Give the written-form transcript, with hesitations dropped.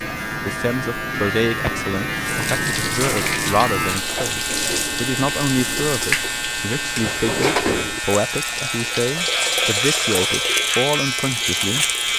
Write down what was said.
His sense of prosaic excellence affected his words rather than his prose. It is not only fervid, richly figured, poetic, as we say, but vitiated all unconsciously